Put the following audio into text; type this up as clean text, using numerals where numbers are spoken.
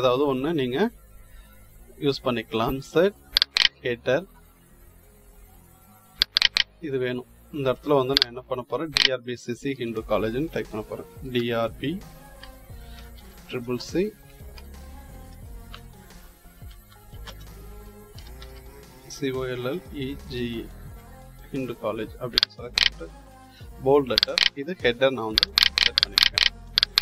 ஏதாவது ஒன்று நீங்கள் யூஸ் பண்ணிக்கலாம். இன்சர்ட் ஹெட்டர் இது வேணும். இந்த இடத்துல வந்து நான் என்ன பண்ண போகிறேன், DRBCC ஹிந்து காலேஜ்னு டைப் பண்ண போகிறேன். DRBCC COLLEGE ஹிந்து காலேஜ் அப்படின்னு செலக்ட் பண்ணிட்டு போல்ட் லெட்டர் இது ஹெட்டர் நான் வந்து செட் பண்ணியிருக்கேன்.